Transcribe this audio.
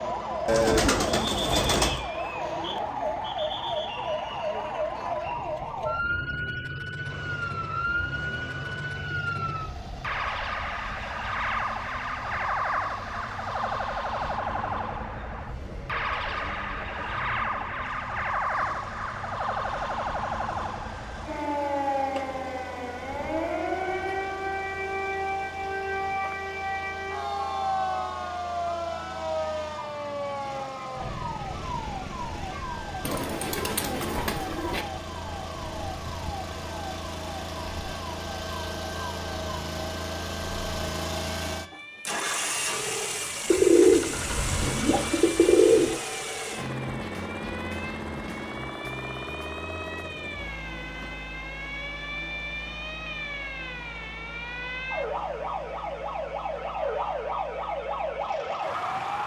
(no speech)